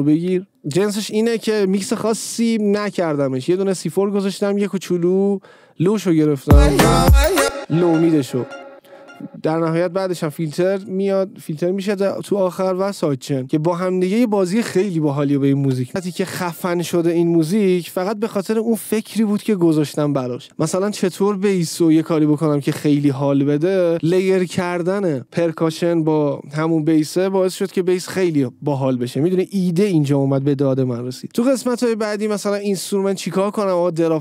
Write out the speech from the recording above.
بگیر. جنسش اینه که میکس خاصی نکردمش، یه دونه C4 گذاشتم، یک کوچولو لوشو گرفتم، لو میدشو، در نهایت بعدش هم فیلتر میاد، فیلتر میشه تو آخر و سایدچن که با هم دیگه بازی خیلی باحالیه به این موزیک. وقتی که خفن شده این موزیک فقط به خاطر اون فکری بود که گذاشتم براش. مثلا چطور بیسو یه کاری بکنم که خیلی حال بده، لیر کردن پرکاشن با همون بیسه باعث شد که بیس خیلی باحال بشه. میدونی ایده اینجا اومد به داد من رسید. تو قسمت‌های بعدی مثلا اینسترومنت چیکار کنم،